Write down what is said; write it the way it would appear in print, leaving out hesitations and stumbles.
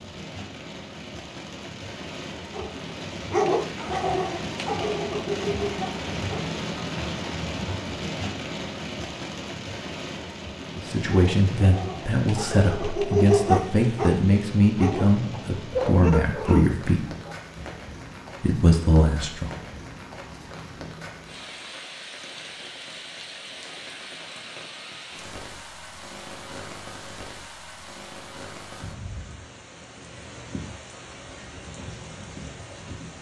Situation that will set up against the faith that makes me become the doormat for your feet. It was the last straw.